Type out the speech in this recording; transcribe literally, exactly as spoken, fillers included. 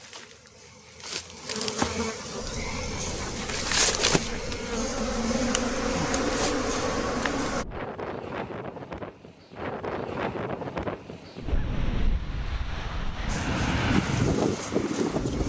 (no speech)